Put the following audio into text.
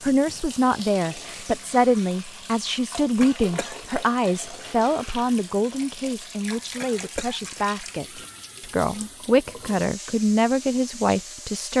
Her nurse was not there, but suddenly, as she stood weeping, her eyes fell upon the golden case in which lay the precious basket. Girl, Wick Cutter could never get his wife to stir